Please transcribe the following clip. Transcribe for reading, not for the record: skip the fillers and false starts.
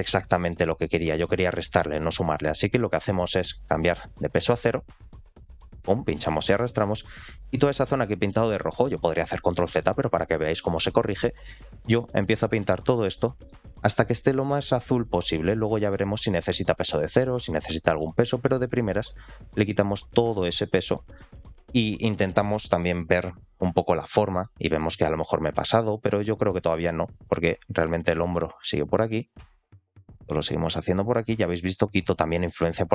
exactamente lo que quería. Yo quería restarle, no sumarle. Así que lo que hacemos es cambiar de peso a 0. Pum, pinchamos y arrastramos. Y toda esa zona que he pintado de rojo, yo podría hacer control Z, pero para que veáis cómo se corrige, yo empiezo a pintar todo esto hasta que esté lo más azul posible. Luego ya veremos si necesita peso de 0, si necesita algún peso, pero de primeras le quitamos todo ese peso y intentamos también ver un poco la forma y vemos que a lo mejor me he pasado, pero yo creo que todavía no, porque realmente el hombro sigue por aquí. Lo seguimos haciendo por aquí. Ya habéis visto, quito también influencia por